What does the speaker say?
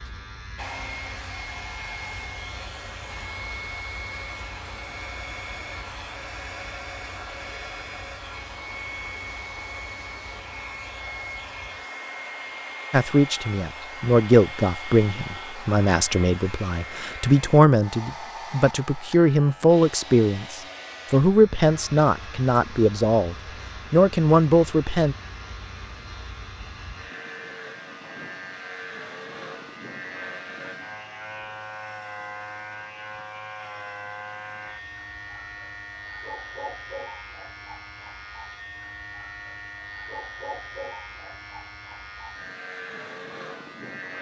Hath reached him yet, nor guilt doth bring him, my master made reply, to be tormented, but to procure him full experience. For who repents not cannot be absolved, nor can one both repent